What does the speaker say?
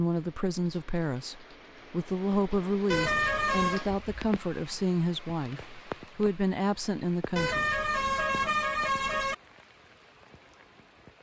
one of the prisons of Paris, with the hope of release and without the comfort of seeing his wife, who had been absent in the country.